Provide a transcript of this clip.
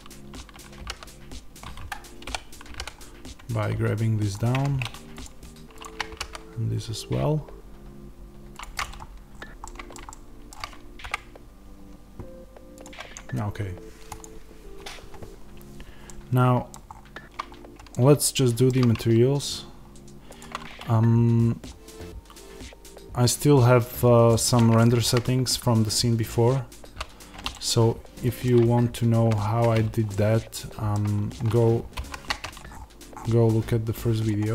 by grabbing this down and this as well. Okay. Now let's just do the materials. I still have some render settings from the scene before, so if you want to know how I did that, go look at the first video.